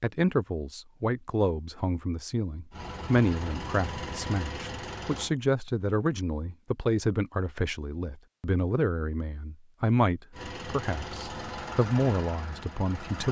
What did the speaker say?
At intervals white globes hung from the ceiling, many of them cracked and smashed, which suggested that originally the place had been artificially lit. Had I been a literary man, I might, perhaps, have moralized upon the futility